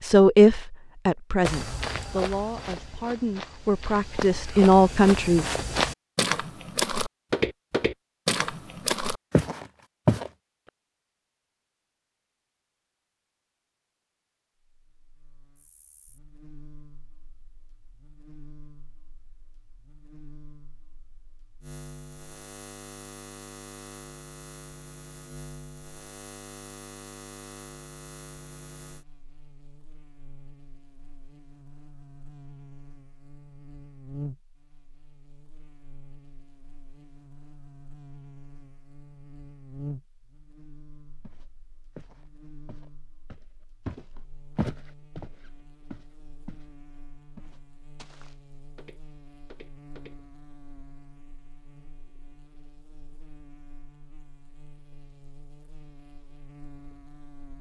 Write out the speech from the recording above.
So if, at present, the law of pardon were practiced in all countries,